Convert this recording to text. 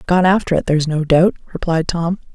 Gone after it, there's no doubt, replied Tom.